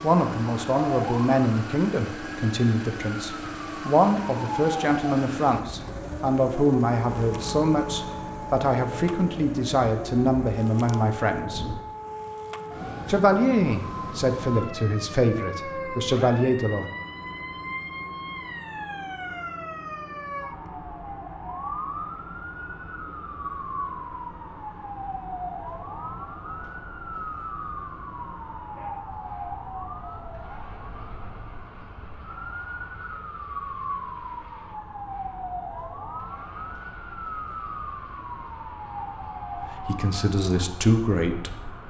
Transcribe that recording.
"One of the most honourable men in the kingdom," continued the prince, "one of the first gentlemen of France, and of whom I have heard so much that I have frequently desired to number him among my friends." "Chevalier," said Philip to his favourite, the Chevalier d'Elorme, "he considers this too great.